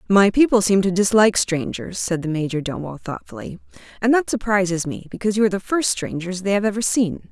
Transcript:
"My people seem to dislike strangers," said the major domo thoughtfully. "And that surprises me, because you are the first strangers they have ever seen.